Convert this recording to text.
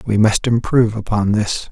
We must improve upon this.